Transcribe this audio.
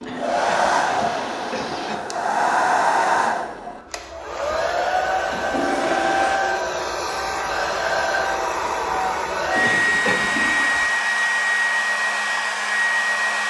(no speech)